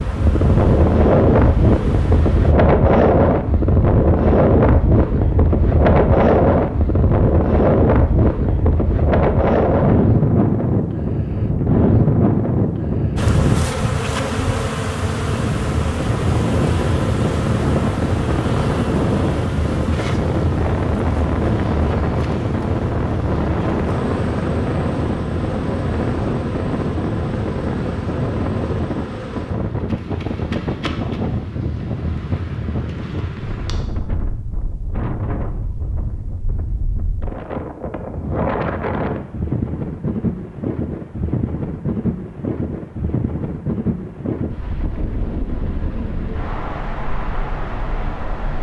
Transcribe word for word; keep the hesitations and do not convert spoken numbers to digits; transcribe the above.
(no speech)